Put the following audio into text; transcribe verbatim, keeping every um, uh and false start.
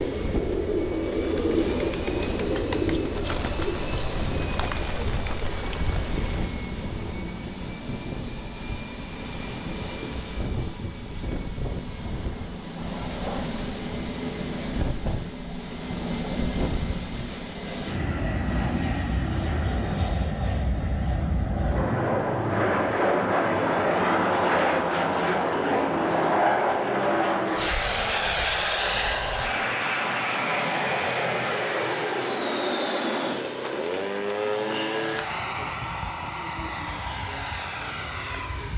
(no speech)